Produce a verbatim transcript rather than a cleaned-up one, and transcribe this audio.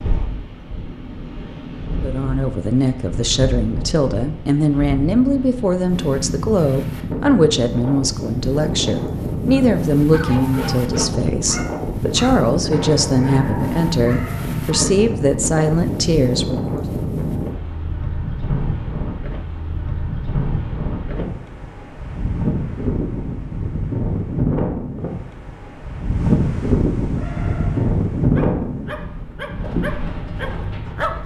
put on over the neck of the shuddering Matilda, and then ran nimbly before them towards the globe on which Edmund was going to lecture, neither of them looking in Matilda's face. But Charles, who just then happened to enter, perceived that silent tears were coursing.